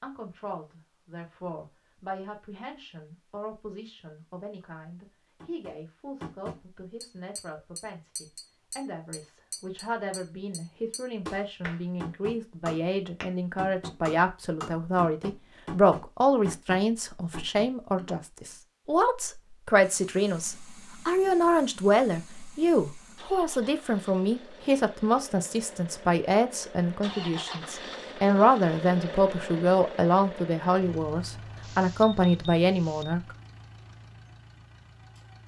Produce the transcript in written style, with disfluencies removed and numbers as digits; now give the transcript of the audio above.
Uncontrolled, therefore, by apprehension or opposition of any kind, he gave full scope to his natural propensity, and avarice, which had ever been his ruling passion, being increased by age and encouraged by absolute authority, broke all restraints of shame or justice. "What?" cried Citrinus. "Are you an orange dweller, you, who are so different from me?" His utmost assistance by aids and contributions, and rather than the Pope should go alone to the holy wars, unaccompanied by any monarch,